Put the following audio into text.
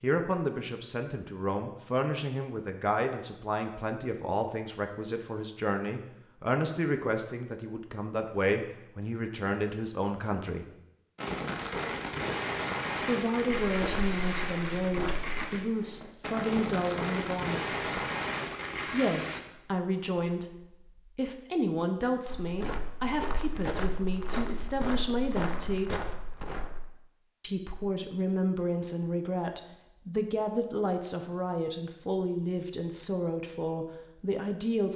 Hereupon the bishop sent him to Rome, furnishing him with a guide and supplying plenty of all things requisite for his journey, earnestly requesting that he would come that way when he returned into his own country. Go bhar the world nearly den road, the roofs fudding dull on the glass. Yes, I rejoined. If anyone doubts me, I have papers with me to establish my identity. He poured remembrance and regret, the gathered lights of riot and folly lived and sorrowed for, the ideals